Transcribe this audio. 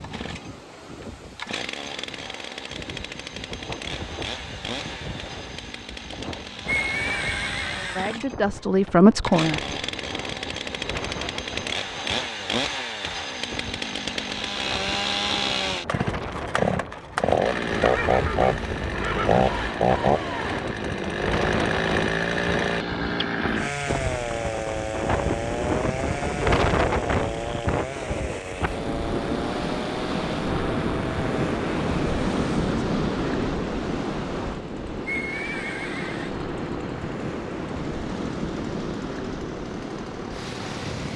Dragged it dustily from its corner.